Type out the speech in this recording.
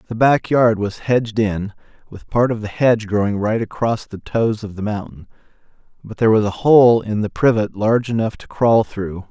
The backyard was hedged in, with part of the hedge growing right across the toes of the mountain, but there was a hole in the privet large enough to crawl through,